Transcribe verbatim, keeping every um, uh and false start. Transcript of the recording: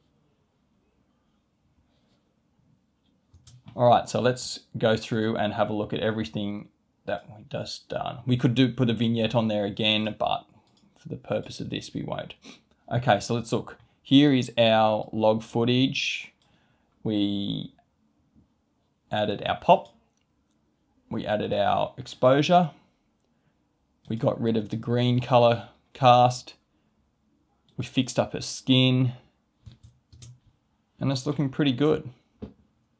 All right, so let's go through and have a look at everything that we just done. We could do put a vignette on there again, but for the purpose of this, we won't. Okay, so let's look. Here is our log footage. We added our pop. We added our exposure. We got rid of the green color cast. We fixed up her skin. And it's looking pretty good.